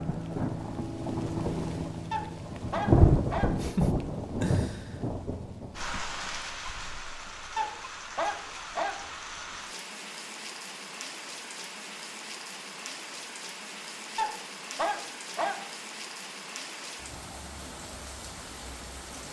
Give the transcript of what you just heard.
(no speech)